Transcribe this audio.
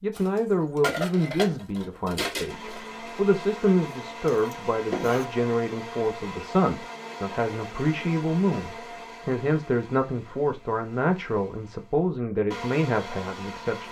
Yet neither will even this be the final stage, for the system is disturbed by the tide-generating force of the sun, that has an appreciable moon, and hence there is nothing forced or unnatural in supposing that it may have had an exceptional